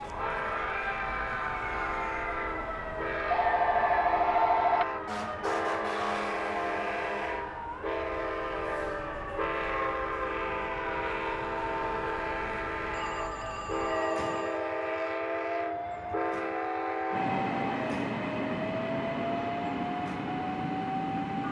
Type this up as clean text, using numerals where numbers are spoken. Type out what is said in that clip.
(no speech)